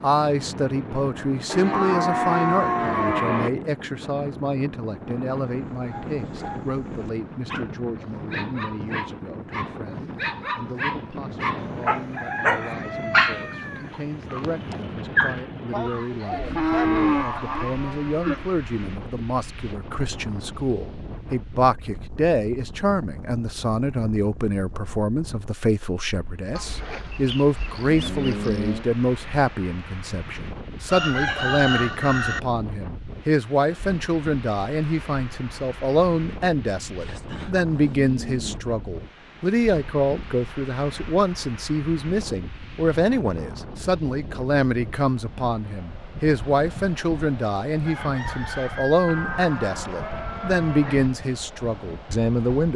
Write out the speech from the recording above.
I study poetry simply as a fine art by which I may exercise my intellect and elevate my taste, wrote the late Mr. George Moline many years ago to a friend, and the little posthumous volume that lies before us contains the record of his quiet literary life, of the poem as a young clergyman of the muscular Christian school. A Bacchic Day is charming, and the sonnet on the open-air performance of The Faithful Shepherdess is most gracefully phrased and most happy in conception. Suddenly, calamity comes upon him. His wife and children die, and he finds himself alone and desolate. Then begins his struggle. "Liddy," I called, "go through the house at once and see who's missing, or if anyone is." Suddenly, calamity comes upon him. His wife and children die, and he finds himself alone and desolate. Then begins his struggle. Examine the window.